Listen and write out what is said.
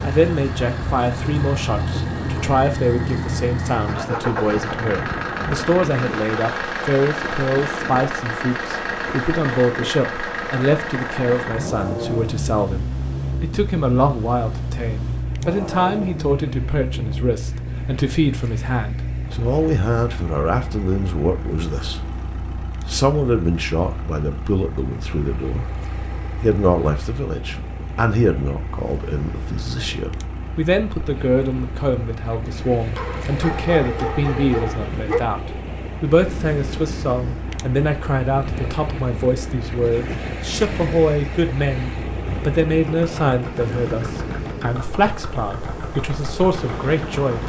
I then made Jack fire 3 more shots, to try if they would give the same sound as the 2 boys had heard. The stores I had laid up, furs, pearls, spice, and fruits, we put on board the ship, and left to the care of my sons, who were to sell them. It took him a long while to tame, but in time he taught him to perch on his wrist, and to feed from his hand. So all we had for our afternoon's work was this. Someone had been shot by the bullet that went through the door. He had not left the village, and he had not called in a physician. We then put the gird on the comb that held the swarm, and took care that the queen bee was not left out. We both sang a Swiss song, and then I cried out at the top of my voice these words, "Ship ahoy, good men!" But they made no sign that they heard us. I am a flax plant, which was a source of great joy